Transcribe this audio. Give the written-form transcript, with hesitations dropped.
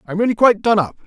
I'm really quite done up.